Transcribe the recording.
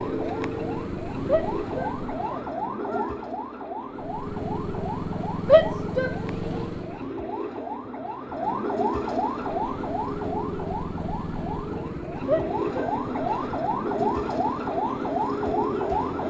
(no speech)